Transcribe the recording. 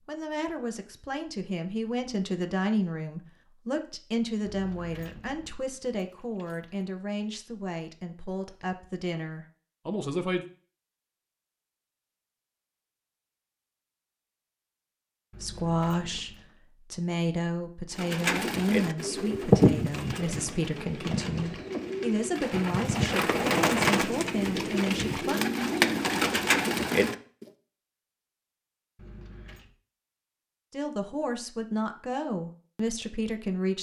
When the matter was explained to him, he went into the dining room, looked into the dumbwaiter, untwisted a cord, and arranged the weight, and pulled up the dinner. Almost as if I'd... Squash, tomato, potato, and sweet potato, Mrs. Peterkin continued. Elizabeth and Liza shook hands and told them, and then she clucked. Still the horse would not go. Mr. Peterkin reached